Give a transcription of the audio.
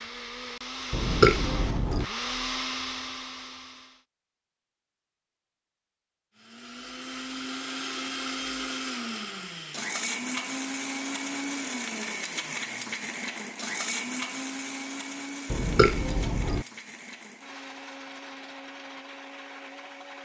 (no speech)